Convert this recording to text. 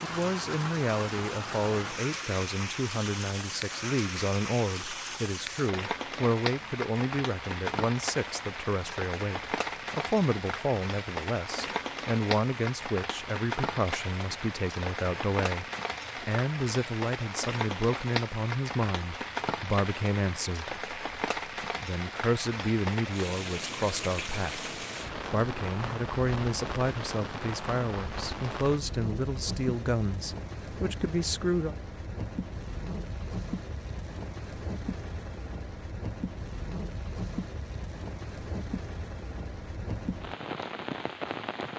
It was in reality a fall of 8,296 leagues on an orb, it is true, where weight could only be reckoned at 1/6 of terrestrial weight; a formidable fall nevertheless, and one against which every precaution must be taken without delay. And, as if a light had suddenly broken in upon his mind, Barbicane answered: "Then cursed be the meteor which crossed our path." Barbicane had accordingly supplied himself with these fireworks, enclosed in little steel guns, which could be screwed on